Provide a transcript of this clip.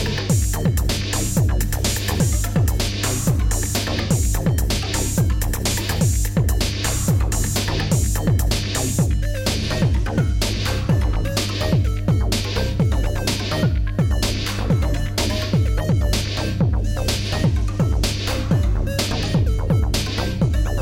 (no speech)